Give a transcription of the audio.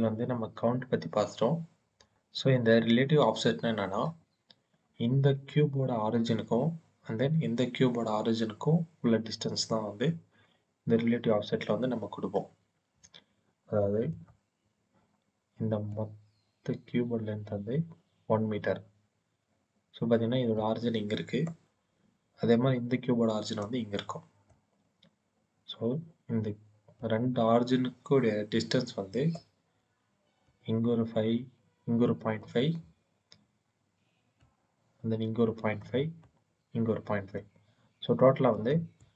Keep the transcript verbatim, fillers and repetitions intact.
வந்து நம்ம கவுண்ட் பற்றி பார்த்துட்டோம். ஸோ இந்த ரிலேட்டிவ் ஆஃப்செட்னா என்னென்னா, இந்த கியூபோட ஆரிஜினுக்கும் அண்ட் தென் இந்த கியூபோட ஆரிஜினுக்கும் உள்ள டிஸ்டன்ஸ் தான் வந்து இந்த ரிலேட்டிவ் ஆஃப்செட்டில் வந்து நம்ம கொடுப்போம். அதாவது இந்த மொத்த கியூபோட லென்த் வந்து ஒன் மீட்டர். ஸோ பார்த்தீங்கன்னா இதோட ஆரிஜின் இங்கே இருக்குது, அதே மாதிரி இந்த கியூபோட ஆரிஜின் வந்து இங்கே இருக்கும். ஸோ இந்த ரெண்டு ஆரிஜினுக்குடைய டிஸ்டன்ஸ் வந்து இங்கே ஒரு ஃபைவ், இங்கே ஒரு பாயிண்ட் ஃபைவ், அந்த இங்கே ஒரு பாயிண்ட் ஃபைவ், இங்கே ஒரு பாயிண்ட் ஃபைவ். ஸோ டோட்டலாக வந்து